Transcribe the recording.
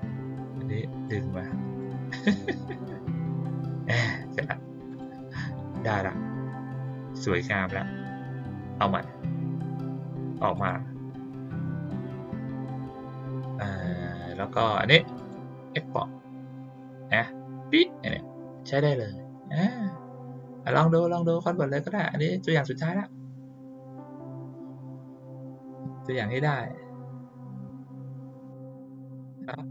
อันนี้ดึงมาเสร็จละได้ละสวยงามแล้วเอาใหม่ออกมาแล้วก็อันนี้ export นะปิ๊เนี่ยใช้ได้เลยลองดูคอนเวิร์ตเลยก็ได้อันนี้ตัวอย่างสุดท้ายแล้วตัวอย่างให้ได้